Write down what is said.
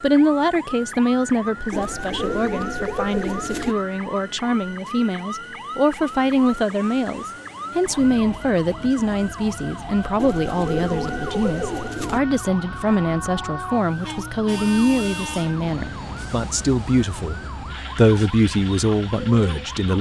But in the latter case, the males never possess special organs for finding, securing, or charming the females, or for fighting with other males. Hence we may infer that these 9 species, and probably all the others of the genus, are descended from an ancestral form which was colored in nearly the same manner. But still beautiful, though the beauty was all but merged in the